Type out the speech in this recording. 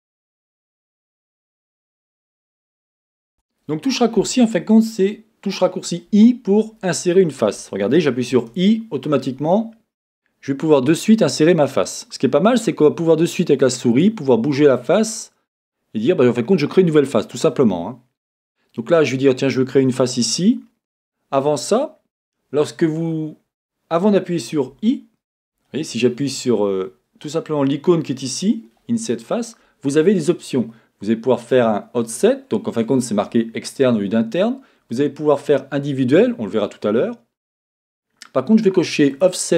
Donc touche raccourci, en fin de compte, c'est touche raccourci I pour insérer une face. Regardez, j'appuie sur I, automatiquement, je vais pouvoir de suite insérer ma face. Ce qui est pas mal, c'est qu'on va pouvoir de suite, avec la souris, pouvoir bouger la face et dire, en fin de compte, je crée une nouvelle face, tout simplement. Hein. Donc là, je vais dire, tiens, je veux créer une face ici. Avant ça, avant d'appuyer sur I, vous voyez, si j'appuie sur tout simplement l'icône qui est ici, Inset Face, vous avez des options. Vous allez pouvoir faire un Offset, donc en fin de compte, c'est marqué externe au lieu d'interne. Vous allez pouvoir faire individuel, on le verra tout à l'heure. Par contre, je vais cocher Offset